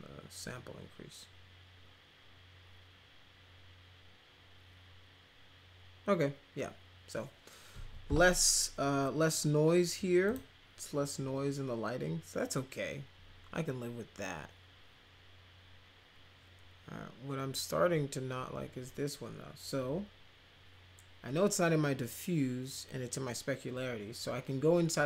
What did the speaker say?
sample increase. Okay, yeah. So less noise here. It's less noise in the lighting, so that's okay. I can live with that. What I'm starting to not like is this one though. So I know it's not in my diffuse and it's in my specularity, so I can go inside